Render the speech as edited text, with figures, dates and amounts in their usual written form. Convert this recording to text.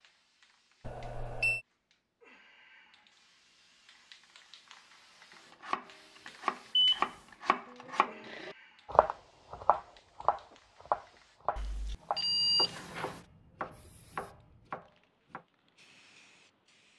(no speech)